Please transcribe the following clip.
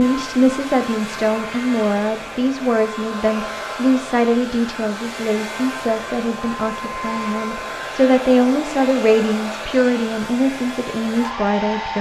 To Mrs. Edmonstone and Laura, these words made them lose sight of the details of lace and silk that had been occupying them, so that they only saw the radiance, purity, and innocence of Amy's bridal appearance.